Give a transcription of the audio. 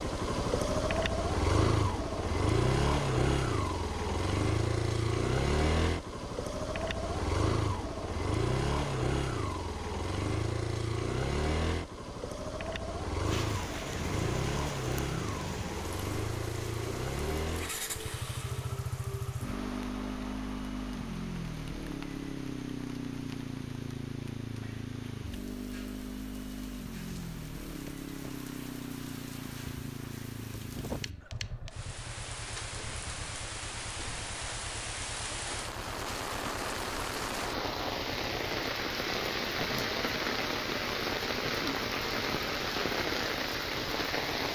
(no speech)